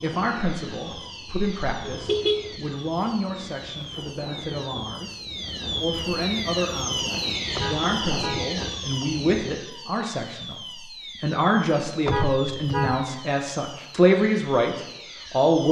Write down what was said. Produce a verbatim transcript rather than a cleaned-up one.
If our principle, put in practice, would wrong your section for the benefit of ours, or for any other object, then our principle, and we with it, are sectional, and are justly opposed and denounced as such. Slavery is right, all